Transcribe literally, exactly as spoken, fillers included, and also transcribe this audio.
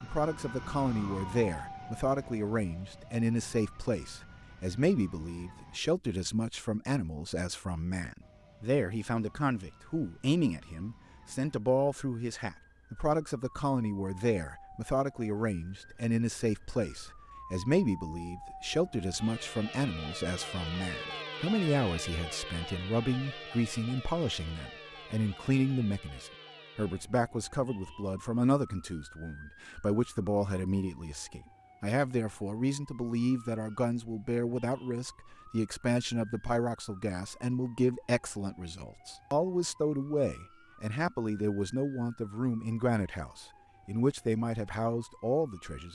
The products of the colony were there, methodically arranged and in a safe place, as may be believed, sheltered as much from animals as from man. There he found a convict who, aiming at him, sent a ball through his hat. The products of the colony were there, methodically arranged and in a safe place, as may be believed, sheltered as much from animals as from man. How many hours he had spent in rubbing, greasing, and polishing them, and in cleaning the mechanism. Herbert's back was covered with blood from another contused wound, by which the ball had immediately escaped. I have therefore reason to believe that our guns will bear without risk the expansion of the pyroxyle gas and will give excellent results. All was stowed away, and happily there was no want of room in Granite House, in which they might have housed all the treasures